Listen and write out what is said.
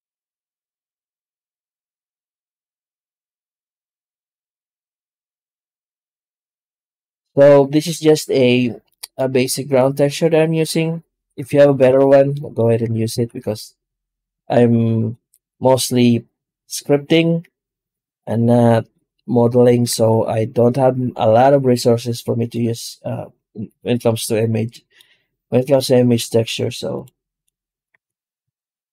So this is just a basic ground texture that I'm using. If you have a better one, go ahead and use it because I'm mostly scripting and not modeling, so I don't have a lot of resources for me to use when it comes to image texture. So